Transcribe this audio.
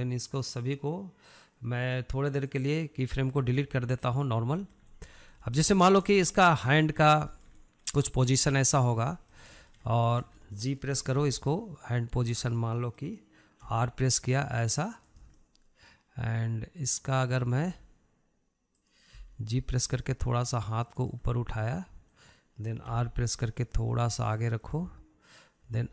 इसको सभी को मैं थोड़े देर के लिए की फ्रेम को डिलीट कर देता हूँ नॉर्मल। अब जैसे मान लो कि इसका हैंड का कुछ पोजीशन ऐसा होगा और जी प्रेस करो, इसको हैंड पोजीशन मान लो कि आर प्रेस किया ऐसा, एंड इसका अगर मैं जी प्रेस करके थोड़ा सा हाथ को ऊपर उठाया, देन आर प्रेस करके थोड़ा सा आगे रखो, देन